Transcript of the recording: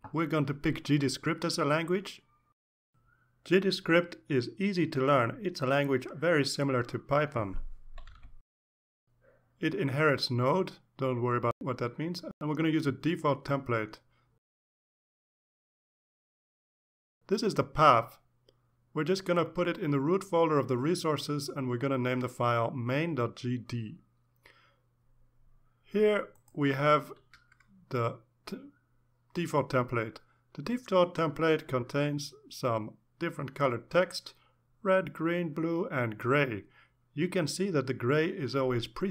we're going to pick GDScript as a language. GDScript is easy to learn. It's a language very similar to Python. It inherits Node. Don't worry about what that means. And we're going to use a default template. This is the path. We're just going to put it in the root folder of the resources, and we're going to name the file main.gd. Here we have the default template. The default template contains some different colored text, red, green, blue, and gray. You can see that the gray is always preset